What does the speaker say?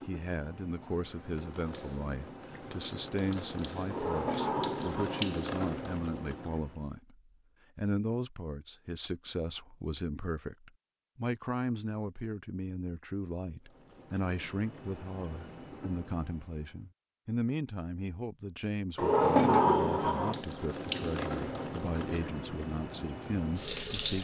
He had, in the course of his eventful life, to sustain some high parts for which he was not eminently qualified, and in those parts his success was imperfect. My crimes now appear to me in their true light, and I shrink with horror from the contemplation. In the meantime he hoped that James would not to quit the treasury, provided agents would not seek him, to seek